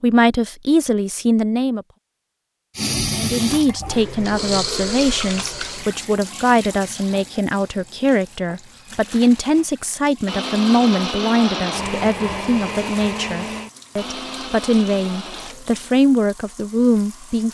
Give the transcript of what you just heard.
we might have easily seen the name upon it, and indeed taken other observations, which would have guided us in making out her character, but the intense excitement of the moment blinded us to everything of that nature. But in vain, the framework of the room being